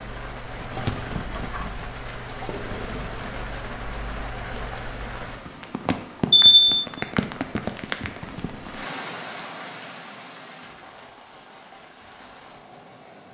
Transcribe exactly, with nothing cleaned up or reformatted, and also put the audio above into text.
(no speech)